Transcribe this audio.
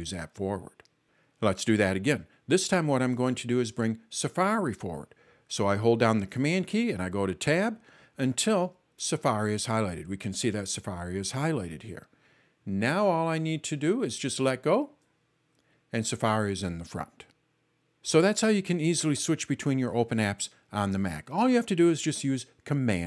that forward. Let's do that again. This time what I'm going to do is bring Safari forward. So I hold down the Command key and I go to Tab until Safari is highlighted. We can see that Safari is highlighted here. Now all I need to do is just let go and Safari is in the front. So that's how you can easily switch between your open apps on the Mac. All you have to do is just use Command